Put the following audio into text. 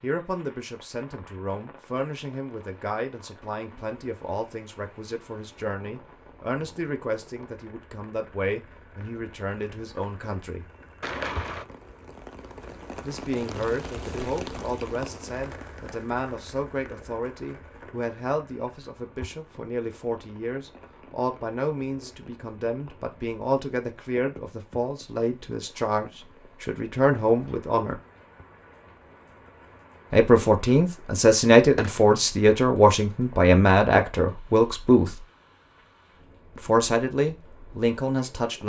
Hereupon the bishop sent him to Rome, furnishing him with a guide and supplying plenty of all things requisite for his journey, earnestly requesting that he would come that way when he returned into his own country. This being heard, the Pope and all the rest said that a man of so great authority, who had held the office of a bishop for nearly 40 years, ought by no means to be condemned, but being altogether cleared of the faults laid to his charge, should return home with honor. April 14th, assassinated at Ford's Theater, Washington, by a mad actor, Wilkes Booth. Foresightedly, Lincoln has touched